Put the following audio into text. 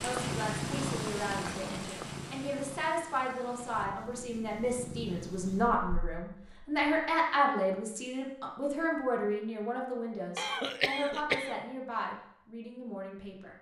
And gave a satisfied little sigh on perceiving that Miss Stevens was not in the room, and that her Aunt Adelaide was seated with her embroidery near one of the windows, and her papa sat nearby, reading the morning paper.